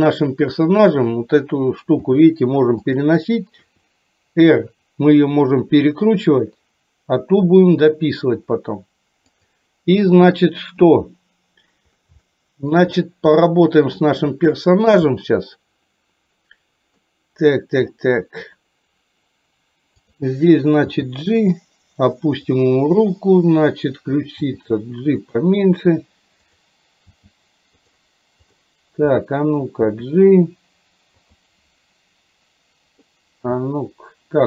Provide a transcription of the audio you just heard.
нашим персонажам вот эту штуку, видите, можем переносить. R, мы ее можем перекручивать, а ту будем дописывать потом. И значит что? Значит, поработаем с нашим персонажем сейчас. Так. Здесь, значит, G. Опустим ему руку. Значит, ключица G поменьше. Так, а ну-ка, G. А ну-ка.